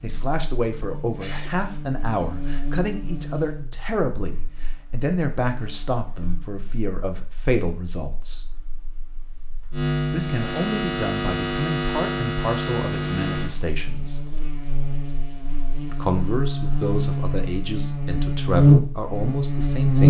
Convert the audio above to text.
They slashed away for over half an hour, cutting each other terribly, and then their backers stopped them for fear of fatal results. This can only be done by becoming part and parcel of its manifestations. To converse with those of other ages and to travel are almost the same thing.